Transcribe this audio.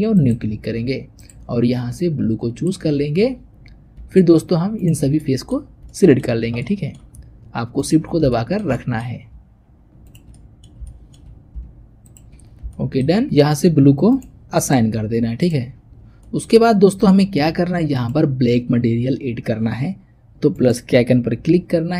और new click करेंगे और यहाँ से ब्लू को चूज़ कर लेंगे। फिर दोस्तों हम इन सभी फेस को सिलेक्ट कर लेंगे। ठीक है, आपको शिफ्ट को दबाकर रखना है। Okay done. यहाँ से ब्लू को असाइन कर देना है। ठीक है, उसके बाद दोस्तों हमें क्या करना है, यहाँ पर ब्लैक मटेरियल ऐड करना है। तो प्लस के आइकन पर क्लिक करना है।